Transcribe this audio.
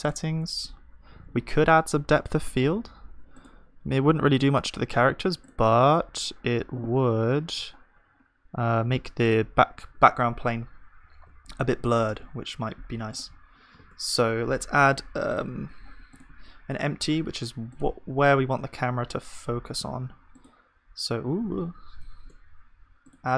settings. We could add some depth of field. I mean, it wouldn't really do much to the characters, but it would make the background plane a bit blurred, which might be nice. So let's add an empty, which is where we want the camera to focus on. So, ooh.